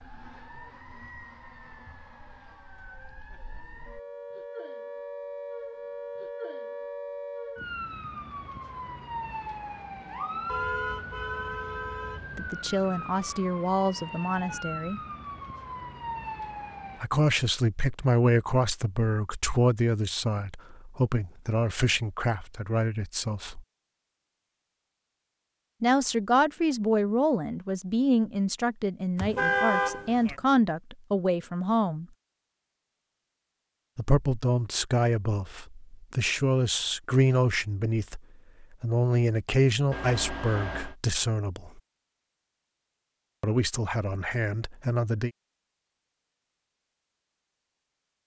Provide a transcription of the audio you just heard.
The chill and austere walls of the monastery. I cautiously picked my way across the berg toward the other side, hoping that our fishing craft had righted itself. Now Sir Godfrey's boy Roland was being instructed in knightly arts and conduct away from home. The purple-domed sky above, the shoreless green ocean beneath, and only an occasional iceberg discernible. What we still had on hand and on the day.